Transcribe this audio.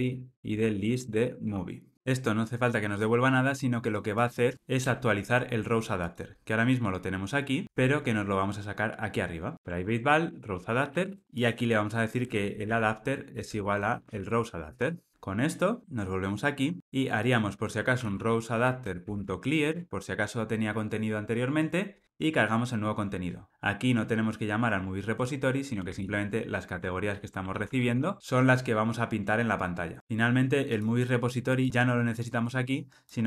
y del list de movie. Esto no hace falta que nos devuelva nada, sino que lo que va a hacer es actualizar el rows adapter, que ahora mismo lo tenemos aquí, pero que nos lo vamos a sacar aquí arriba. Private val, rows adapter, y aquí le vamos a decir que el adapter es igual a el rows adapter. Con esto nos volvemos aquí y haríamos por si acaso un rowsadapter.clear, por si acaso tenía contenido anteriormente, y cargamos el nuevo contenido. Aquí no tenemos que llamar al movies repository, sino que simplemente las categorías que estamos recibiendo son las que vamos a pintar en la pantalla. Finalmente, el movies repository ya no lo necesitamos aquí, sino